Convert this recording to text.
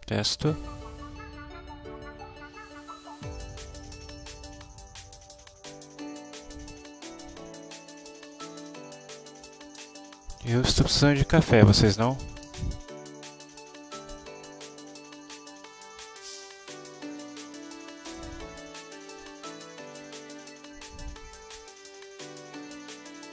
Teste. Eu estou precisando de café, vocês não?